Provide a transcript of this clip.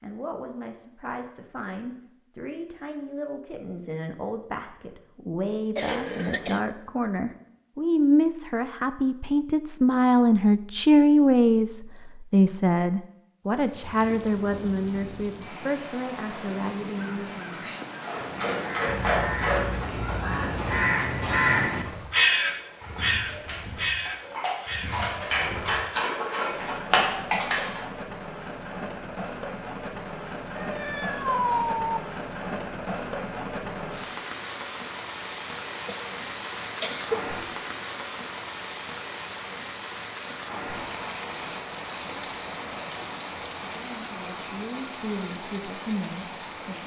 and what was my surprise to find 3 tiny little kittens in an old basket way back in a dark corner. "We miss her happy painted smile and her cheery ways," they said. What a chatter there was in the nursery the first night after Raggedy Ann was home. Really cool people to know.